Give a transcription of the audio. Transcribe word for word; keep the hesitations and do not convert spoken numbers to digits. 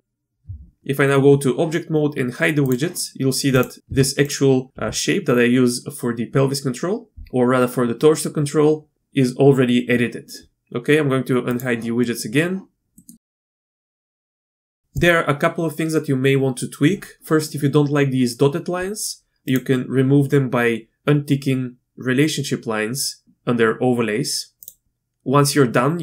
If I now go to object mode and hide the widgets, you'll see that this actual uh, shape that I use for the pelvis control, or rather for the torso control, is already edited. Okay, I'm going to unhide the widgets again. There are a couple of things that you may want to tweak. First, if you don't like these dotted lines, you can remove them by unticking relationship lines under overlays. Once you're done,